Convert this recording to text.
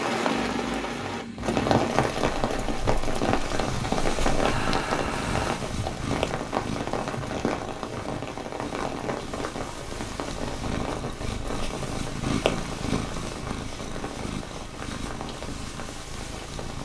(no speech)